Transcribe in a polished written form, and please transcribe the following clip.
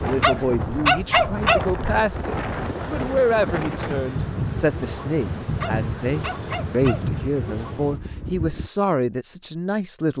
Little boy Blue, he tried to go past him, but wherever he turned, said the snake, and faced, brave to hear her, for he was sorry that such a nice little